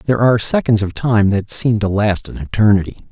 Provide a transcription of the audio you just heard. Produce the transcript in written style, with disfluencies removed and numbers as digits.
There are seconds of time that seem to last an eternity.